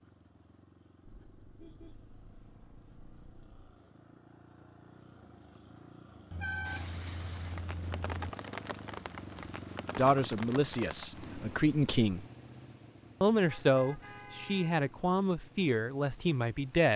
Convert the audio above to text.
Daughters of Melisias, a Cretan king. A moment or so, she had a qualm of fear lest he might be dead.